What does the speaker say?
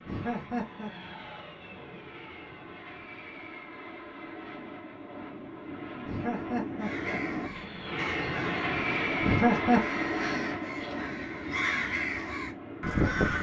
(no speech)